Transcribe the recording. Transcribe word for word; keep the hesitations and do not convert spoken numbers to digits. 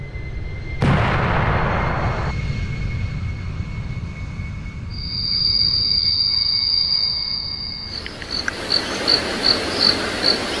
(no speech)